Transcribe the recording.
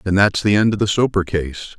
And that's the end of the Soper case.